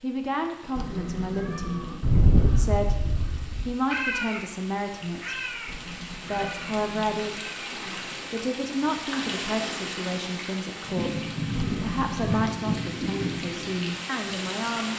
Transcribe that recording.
He began with compliments on my liberty, said he might pretend to some merit in it, but however added, that if it had not been for the present situation of things at court, perhaps I might not have obtained it so soon, and on my arm